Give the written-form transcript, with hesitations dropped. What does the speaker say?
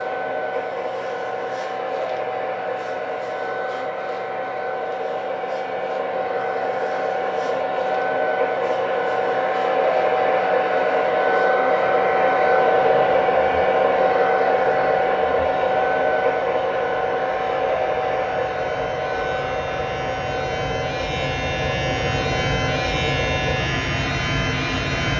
(no speech)